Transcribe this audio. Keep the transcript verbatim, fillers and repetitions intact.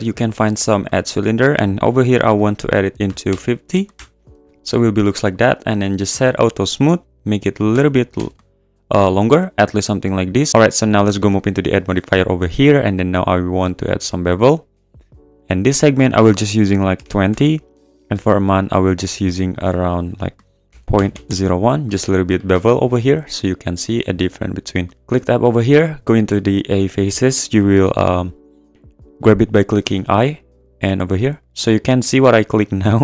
you can find some add cylinder, and over here I want to add it into fifty. So it will be looks like that, and then just set auto smooth, make it a little bit uh, longer, at least something like this. Alright, so now let's go move into the add modifier over here, and then now I want to add some bevel. And this segment I will just using like twenty, and for amount I will just using around like zero point zero one, just a little bit bevel over here, so you can see a difference between. Click tab over here, go into the A faces, you will um, grab it by clicking I, and over here, so you can see what I click now.